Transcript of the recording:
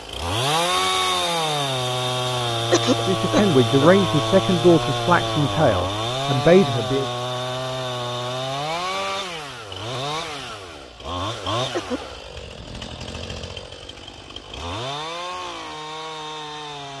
Mr. Penwiggs arranged his second daughter's flaxen tail and bade her be...